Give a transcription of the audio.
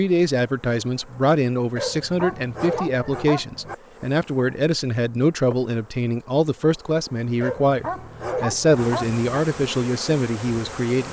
3 days advertisements brought in over 650 applications, and afterward Edison had no trouble in obtaining all the first-class men he required, as settlers in the artificial Yosemite he was creating.